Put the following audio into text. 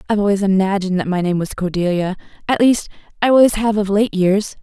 I've always imagined that my name was Cordelia. At least, I always have of late years.